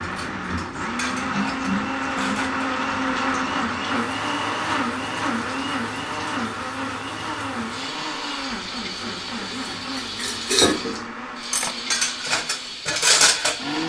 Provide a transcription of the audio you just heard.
(no speech)